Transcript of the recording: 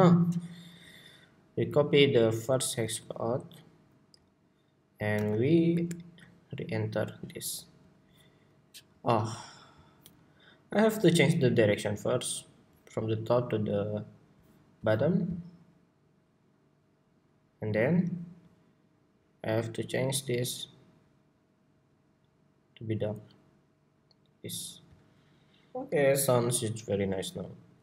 We copy the first hex code and we re-enter this. I have to change the direction first from the top to the bottom, and then I have to change this to be dark. Okay, sounds very nice now.